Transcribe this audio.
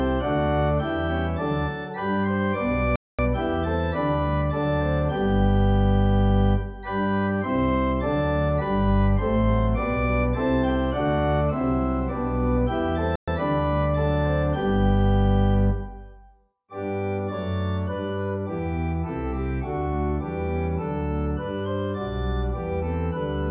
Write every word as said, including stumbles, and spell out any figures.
(no speech)